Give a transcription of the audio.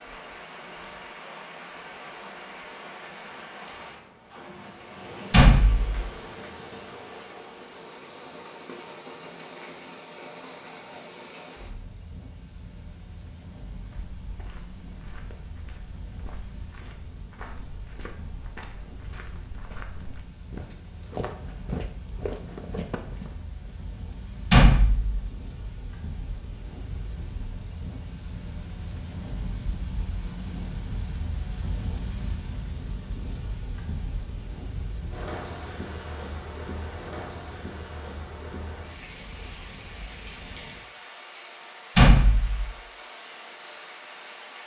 (no speech)